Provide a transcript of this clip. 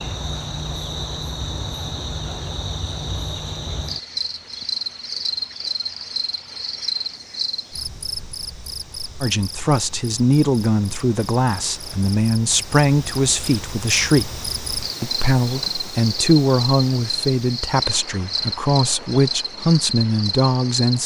Sergeant thrust his needle gun through the glass, and the man sprang to his feet with a shriek. It paneled, and two were hung with faded tapestry, across which huntsmen and dogs and